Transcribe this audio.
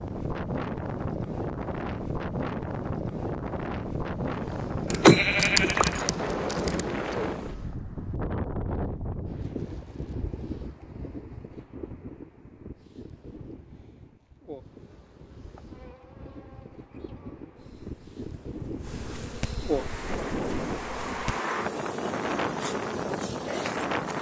(no speech)